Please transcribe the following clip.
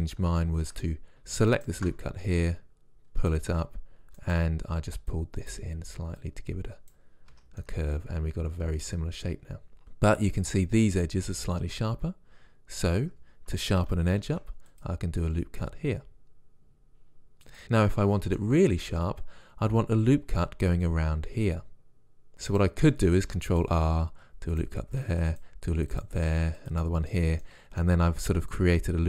Mine was to select this loop cut here, pull it up, and I just pulled this in slightly to give it a curve, and we've got a very similar shape now. But you can see these edges are slightly sharper, so to sharpen an edge up, I can do a loop cut here. Now if I wanted it really sharp, I'd want a loop cut going around here. So what I could do is Control R, do a loop cut there, do a loop cut there, another one here, and then I've sort of created a loop